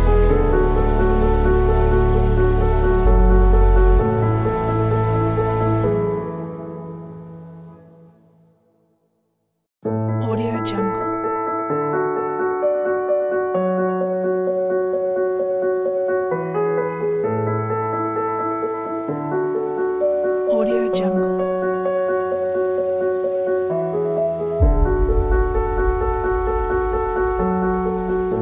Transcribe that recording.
AudioJungle. AudioJungle.